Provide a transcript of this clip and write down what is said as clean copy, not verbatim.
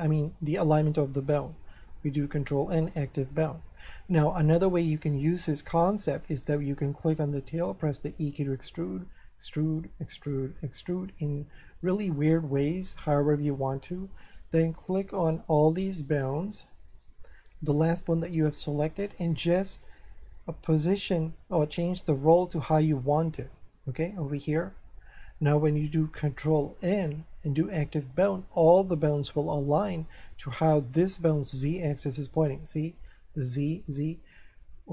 the alignment of the belt. We do Control N, active belt. Now another way you can use this concept is that you can click on the tail, press the E key to extrude, extrude, extrude, extrude in really weird ways, however you want to. Then click on all these bounds, the last one that you have selected, and just position or change the roll to how you want it. Okay, over here. Now when you do Control N and do active bound, all the bounds will align to how this bound's Z-axis is pointing. See, the Z.